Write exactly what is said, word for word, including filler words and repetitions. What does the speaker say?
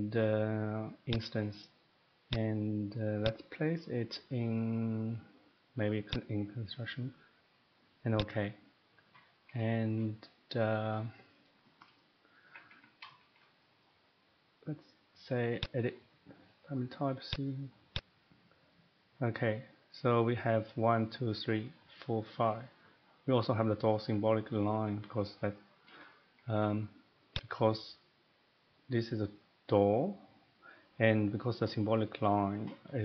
the instance, and uh, let's place it in maybe in construction, and OK. And uh, let's say edit family type C. Okay, so we have one, two, three, four, five. We also have the door symbolic line because that um, because this is a door, and because the symbolic line is